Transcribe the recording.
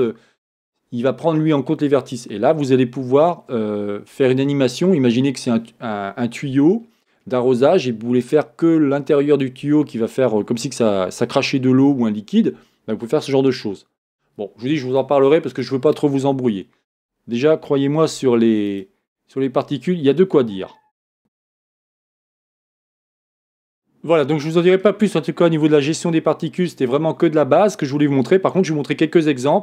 il va prendre lui en compte les vertices. Et là, vous allez pouvoir faire une animation. Imaginez que c'est un tuyau d'arrosage et vous voulez faire que l'intérieur du tuyau qui va faire comme si que ça crachait de l'eau ou un liquide. Ben, vous pouvez faire ce genre de choses. Bon, je vous dis, je vous en parlerai parce que je ne veux pas trop vous embrouiller. Déjà, croyez-moi, sur les particules, il y a de quoi dire. Voilà, donc je ne vous en dirai pas plus en tout cas au niveau de la gestion des particules. C'était vraiment que de la base que je voulais vous montrer. Par contre, je vais vous montrer quelques exemples.